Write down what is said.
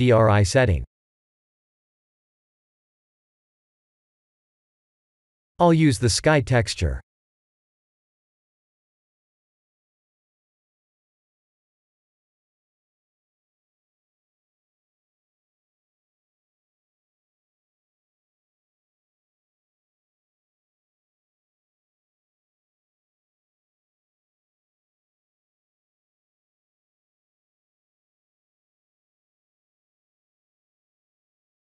DRI setting. I'll use the sky texture.